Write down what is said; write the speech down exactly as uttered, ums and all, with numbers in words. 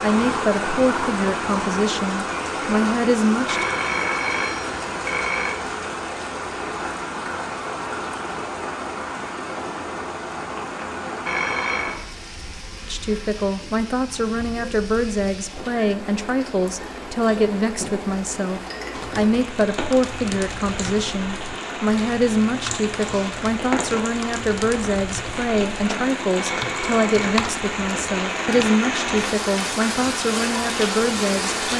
I make but a poor figure at composition. My head is much... too fickle. My thoughts are running after birds' eggs, play, and trifles, till I get vexed with myself. I make but a poor figure at composition. My head is much too fickle. My thoughts are running after birds' eggs, play, and trifles, till I get vexed with myself. It is much too fickle. My thoughts are running after birds' eggs, play,